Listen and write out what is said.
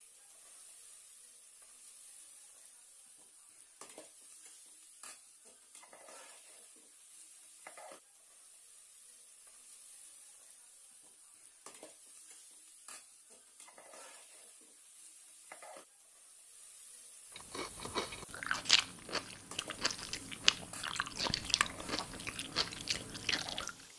(no speech)